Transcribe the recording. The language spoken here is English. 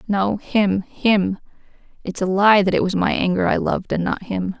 No, him. It's a lie that it was my anger I loved and not him.